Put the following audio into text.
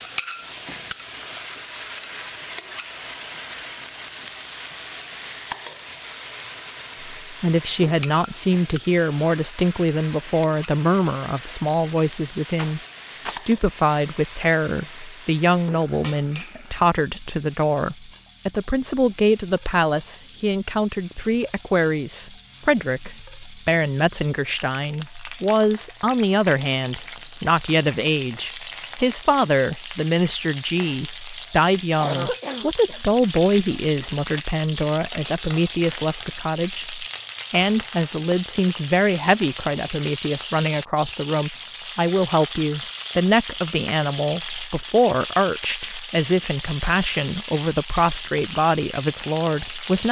And if she had not seemed to hear more distinctly than before the murmur of small voices within, stupefied with terror, the young nobleman tottered to the door. At the principal gate of the palace, he encountered 3 equerries. Frederick, Baron Metzengerstein, was, on the other hand, not yet of age. His father, the Minister G, died young. "What a dull boy he is," muttered Pandora as Epimetheus left the cottage. "And, as the lid seems very heavy," cried Epimetheus, running across the room, "I will help you." The neck of the animal, before arched, as if in compassion over the prostrate body of its lord, was